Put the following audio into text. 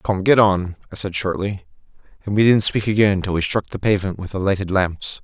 "Come, get on," I said shortly, and we didn't speak again till we struck the pavement with the lighted lamps.